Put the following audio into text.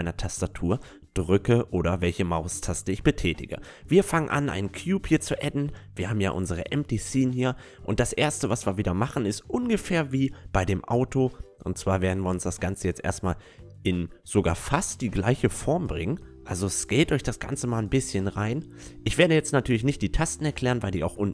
meiner Tastatur drücke oder welche Maustaste ich betätige. Wir fangen an, einen Cube hier zu adden. Wir haben ja unsere Empty Scene hier und das erste, was wir wieder machen, ist ungefähr wie bei dem Auto. Und zwar werden wir uns das Ganze jetzt erstmal in sogar fast die gleiche Form bringen. Also scaled euch das Ganze mal ein bisschen rein. Ich werde jetzt natürlich nicht die Tasten erklären, weil die auch unten